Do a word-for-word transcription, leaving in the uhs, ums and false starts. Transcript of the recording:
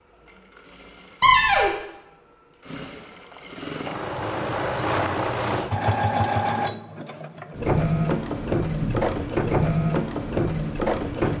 (no speech)